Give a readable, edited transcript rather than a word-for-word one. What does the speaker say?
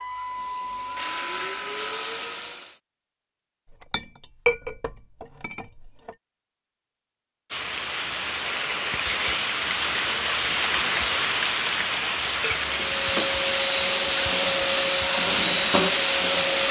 (no speech)